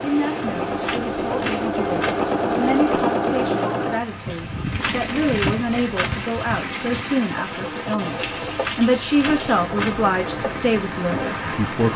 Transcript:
In that note, she had told Elizabeth of many protestations of gratitude that Lily was unable to go out so soon after her illness, and that she herself was obliged to stay with Lily.